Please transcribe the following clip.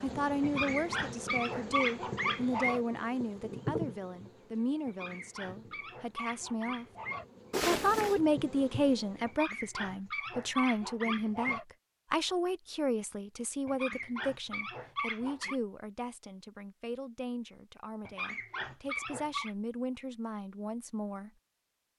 I thought I knew the worst that despair could do, in the day when I knew that the other villain, the meaner villain still, had cast me off. I thought I would make it the occasion at breakfast time of trying to win him back. I shall wait curiously to see whether the conviction that we two are destined to bring fatal danger to Armadale takes possession of Midwinter's mind once more.